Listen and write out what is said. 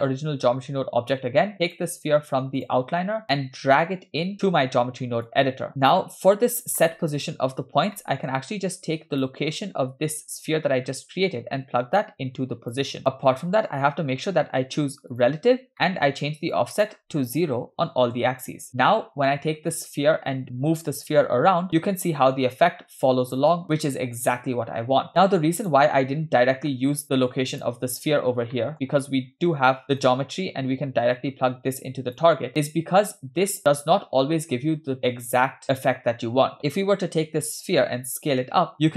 original geometry node object again, take the sphere from the outliner and drag it into my geometry node editor. Now for this set position of the points, I can actually just take the location of this sphere that I just created and plug that into the position. Apart from that, I have to make sure that I choose relative and I change the offset to 0 on all the axes. Now when I take the sphere and move the sphere around, you can see how the effect follows along, which is exactly what I want. Now the reason why I didn't directly use the location of the sphere over here, because we do have the geometry and we can directly plug this into the target, is because this does not always give you the exact effect that you want. If we were to take this sphere and scale it up, you can